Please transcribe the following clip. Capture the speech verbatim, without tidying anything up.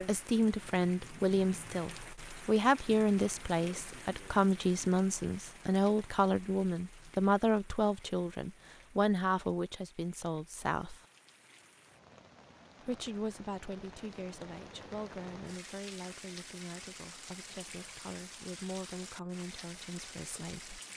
esteemed friend William Still. We have here in this place, at Comegys Munson's, an old coloured woman, the mother of twelve children, one half of which has been sold south. Richard was about twenty-two years of age, well grown and a very likely looking article of a chestnut colour with more than common intelligence for a slave.